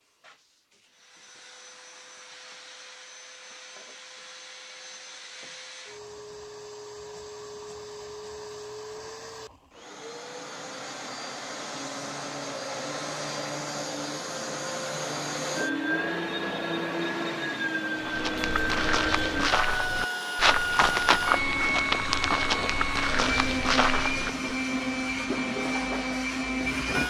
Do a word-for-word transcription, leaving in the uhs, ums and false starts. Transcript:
(no speech)